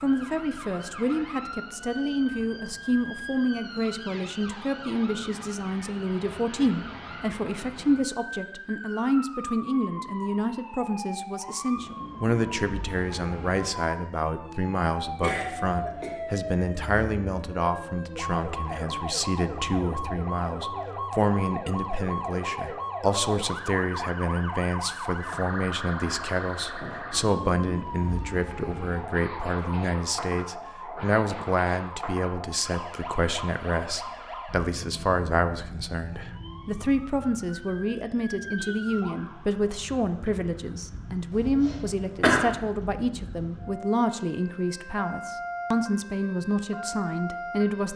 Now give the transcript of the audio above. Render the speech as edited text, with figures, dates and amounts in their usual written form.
From the very first, William had kept steadily in view a scheme of forming a great coalition to curb the ambitious designs of Louis XIV, and for effecting this object, an alliance between England and the United Provinces was essential. One of the tributaries on the right side, about 3 miles above the front, has been entirely melted off from the trunk and has receded 2 or 3 miles, forming an independent glacier. All sorts of theories have been advanced for the formation of these kettles, so abundant in the drift over a great part of the United States, and I was glad to be able to set the question at rest, at least as far as I was concerned. The 3 provinces were readmitted into the Union, but with shorn privileges, and William was elected stadtholder by each of them with largely increased powers. France and Spain was not yet signed, and it was